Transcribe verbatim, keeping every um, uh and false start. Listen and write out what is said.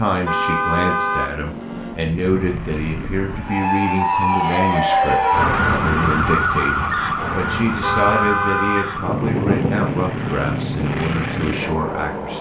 times she glanced at him and noted that he appeared to be reading from the manuscript rather than dictating, but she decided that he had probably written out rough drafts in order to assure accuracy.